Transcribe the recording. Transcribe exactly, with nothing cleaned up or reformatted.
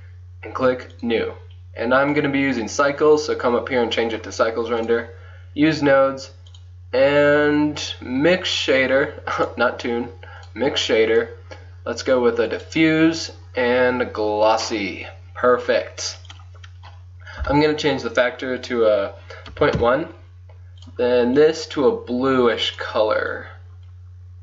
and click New. And I'm going to be using cycles, so come up here and change it to cycles render. Use nodes and mix shader, not tune, mix shader. Let's go with a diffuse and a glossy. Perfect. I'm going to change the factor to a zero point one, then this to a bluish color.